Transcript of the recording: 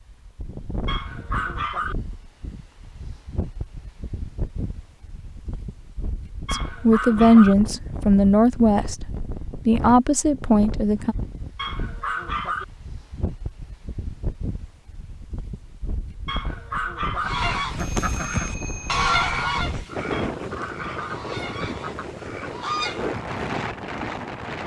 With a vengeance from the northwest, the opposite point of the compass.